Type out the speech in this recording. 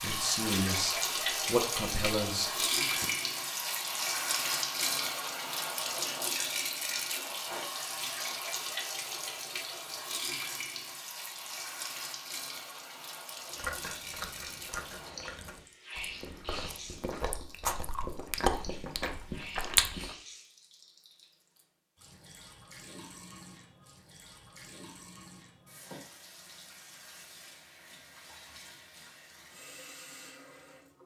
It's serious. What propellers?